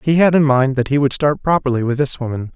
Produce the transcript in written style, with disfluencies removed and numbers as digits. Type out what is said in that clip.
He had in mind that he would start properly with this woman.